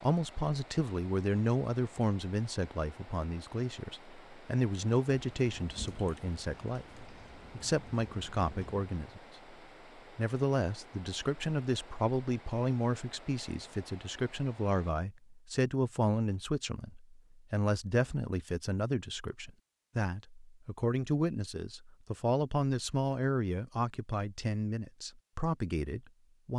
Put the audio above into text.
Almost positively were there no other forms of insect life upon these glaciers, and there was no vegetation to support insect life, except microscopic organisms. Nevertheless, the description of this probably polymorphic species fits a description of larvae said to have fallen in Switzerland, and less definitely fits another description, that, according to witnesses, the fall upon this small area occupied 10 minutes. Propagated,